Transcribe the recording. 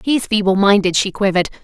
He's feeble-minded, she quivered.